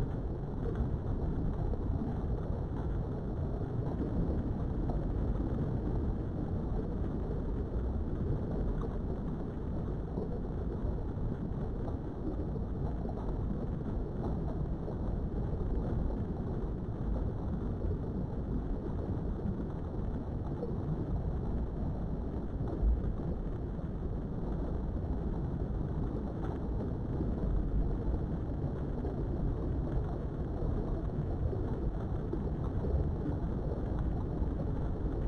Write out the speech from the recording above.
(no speech)